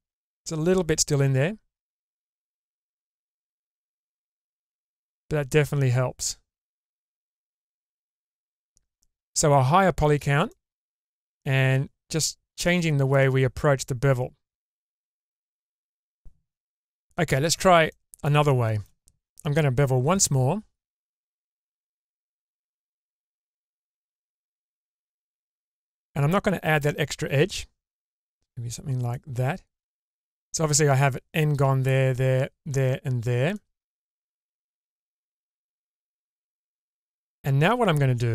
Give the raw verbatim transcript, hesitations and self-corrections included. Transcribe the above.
It's a little bit still in there, but that definitely helps. So a higher poly count and just changing the way we approach the bevel. Okay, let's try another way. I'm going to bevel once more. And I'm not going to add that extra edge. Maybe something like that. So obviously I have N gone there, there, there, and there. And now what I'm going to do